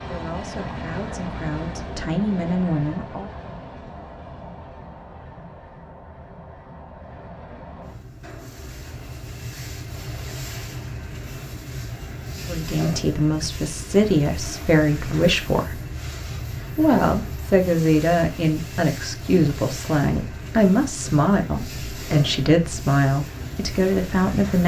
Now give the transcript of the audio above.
There were also crowds and crowds of tiny men and women, all dainty, the most fastidious fairy could wish for. "Well," said Gauzita in unexcusable slang, "I must smile." And she did smile. To go to the Fountain of the